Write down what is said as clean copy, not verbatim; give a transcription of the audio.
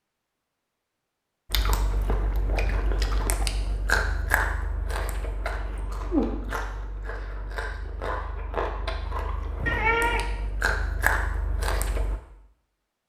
(no speech)